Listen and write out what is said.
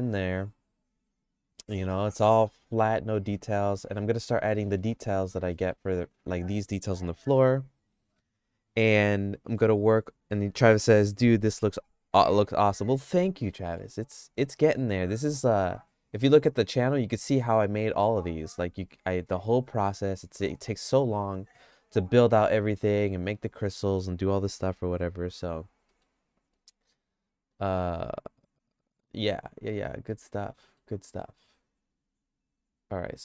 in there. You know, it's all flat, no details. And I'm going to start adding the details that I get for like these details on the floor. And I'm going to work. And Travis says, dude, this looks awesome. Well, thank you, Travis. It's getting there. This is, if you look at the channel, you can see how I made all of these. Like the whole process, it takes so long to build out everything and make the crystals and do all this stuff or whatever. So, yeah, good stuff. All right.